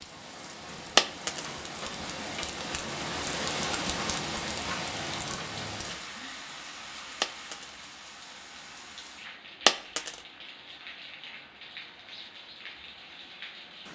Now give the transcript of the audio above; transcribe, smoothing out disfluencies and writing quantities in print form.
(no speech)